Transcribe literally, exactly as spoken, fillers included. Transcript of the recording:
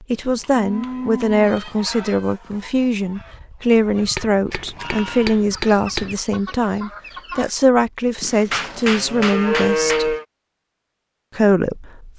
It was then, with an air of considerable confusion, clearing his throat and filling his glass at the same time, that Sir Ratcliffe said to his remaining guest, "Caleb,